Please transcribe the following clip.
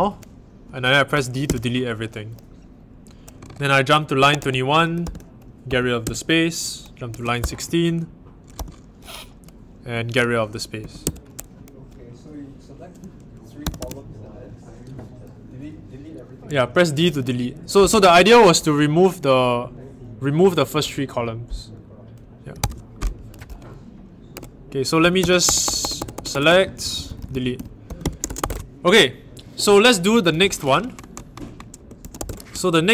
and then I press D to delete everything. Then I jump to line 21, get rid of the space, jump to line 16, and get rid of the space. Okay, so you select 3 columns and delete everything. Yeah, press D to delete. So the idea was to remove the first 3 columns. Yeah. Okay, so let me just select, delete. Okay, so let's do the next one. So the next